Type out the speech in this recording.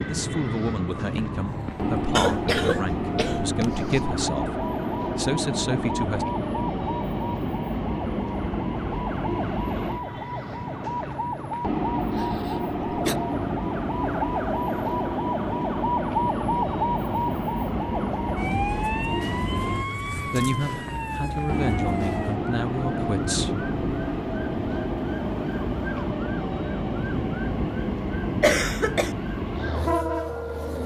This fool of a woman with her income, her power, and her rank was going to give herself. So said Sophie to her. Then you have had your revenge on me, and now we are quits.